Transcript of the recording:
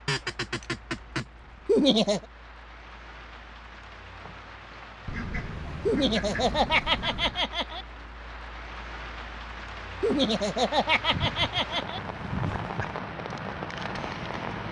(no speech)